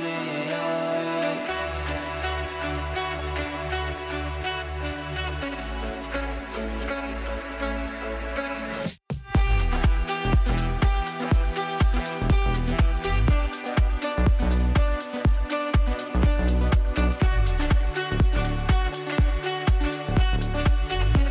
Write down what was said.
(no speech)